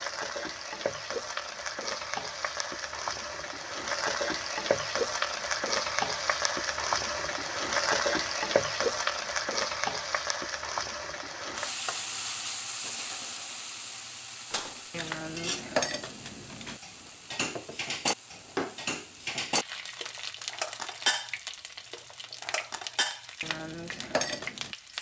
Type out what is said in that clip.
and